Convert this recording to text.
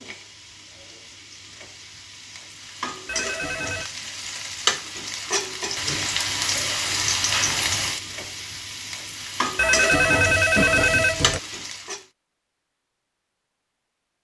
(no speech)